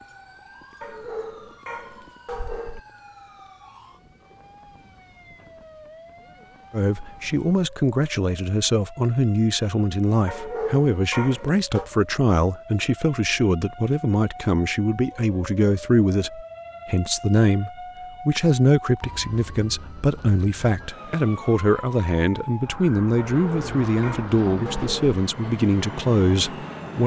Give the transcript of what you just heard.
She almost congratulated herself on her new settlement in life. However, she was braced up for a trial, and she felt assured that whatever might come, she would be able to go through with it. Hence the name, which has no cryptic significance, but only fact. Adam caught her other hand, and between them they drew her through the outer door which the servants were beginning to close.